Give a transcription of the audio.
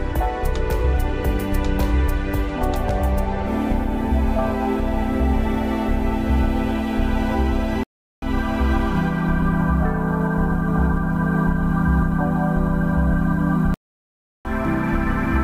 (no speech)